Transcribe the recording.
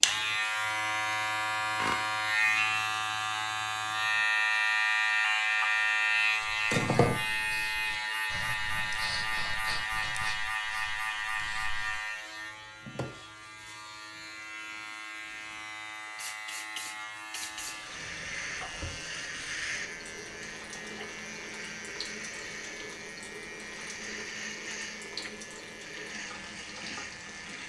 (no speech)